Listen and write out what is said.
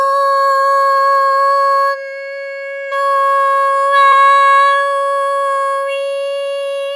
(no speech)